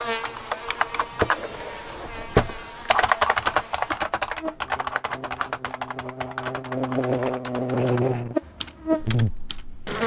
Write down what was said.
(no speech)